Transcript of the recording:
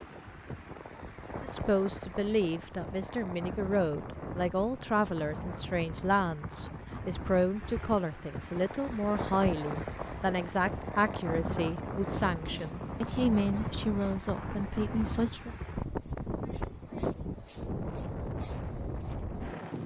He was disposed to believe that Mr. Minnigerode, like all travellers in strange lands, is prone to colour things a little more highly than exact accuracy would sanction. I came in, she rose up and paid me such